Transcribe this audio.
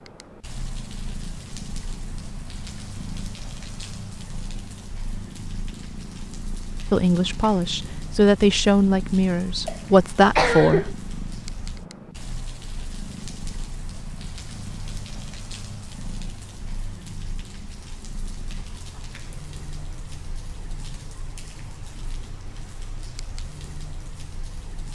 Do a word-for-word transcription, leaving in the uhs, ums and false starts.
English polish, so that they shone like mirrors. What's that for?